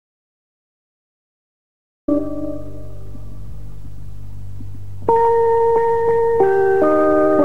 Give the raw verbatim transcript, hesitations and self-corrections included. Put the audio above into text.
(no speech)